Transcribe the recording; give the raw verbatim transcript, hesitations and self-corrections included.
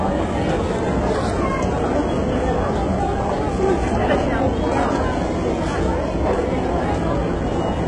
(no speech)